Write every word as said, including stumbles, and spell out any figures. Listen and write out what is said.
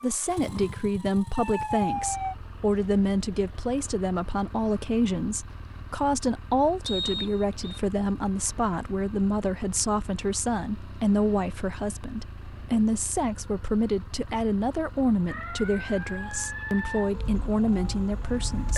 The Senate decreed them public thanks, ordered the men to give place to them upon all occasions, caused an altar to be erected for them on the spot where the mother had softened her son, and the wife her husband, and the sex were permitted to add another ornament to their headdress, employed in ornamenting their persons.